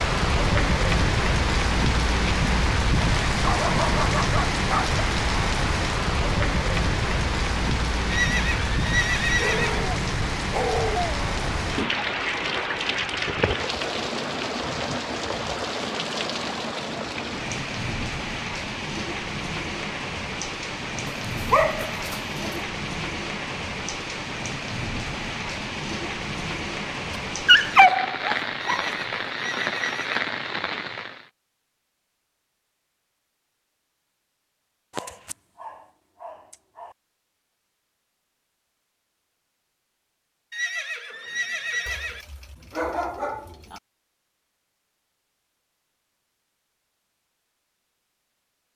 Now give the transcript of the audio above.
(no speech)